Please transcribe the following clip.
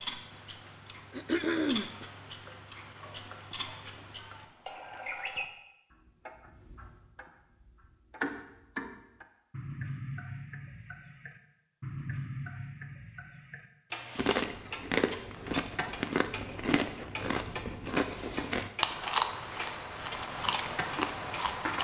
(no speech)